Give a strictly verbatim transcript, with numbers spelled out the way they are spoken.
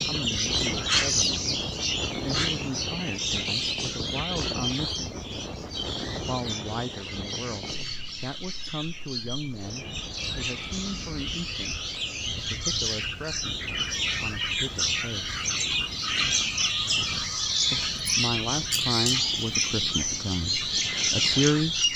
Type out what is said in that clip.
commonly to seven, and he was inspired students with a wild ambition, far wider than the world, that would come to a young man who had seen for an instant a particular expression on a particular face. My last crime was A Christmas Crime, a series